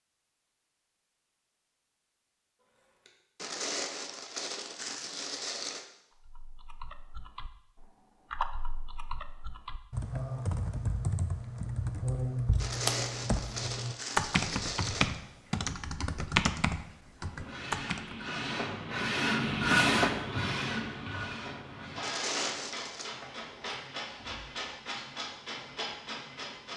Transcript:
(no speech)